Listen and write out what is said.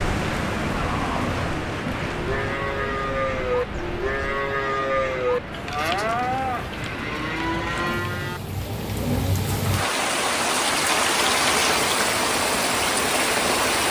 (no speech)